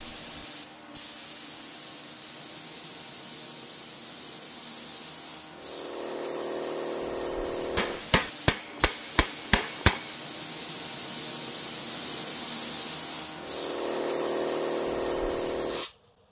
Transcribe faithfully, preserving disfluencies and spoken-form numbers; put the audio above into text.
(no speech)